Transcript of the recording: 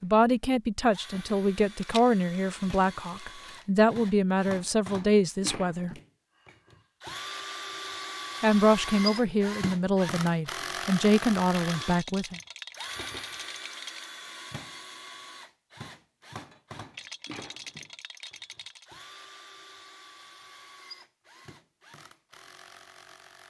The body can't be touched until we get the coroner here from Blackhawk, and that will be a matter of several days this weather. Ambrosch came over here in the middle of the night, and Jake and Otto went back with him.